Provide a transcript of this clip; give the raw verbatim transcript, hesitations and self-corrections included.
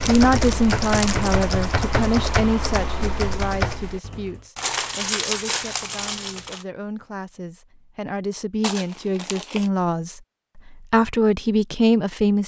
Be not disinclined, however, to punish any such who give rise to disputes, or who overstep the boundaries of their own classes and are disobedient to existing laws. Afterward he became a famous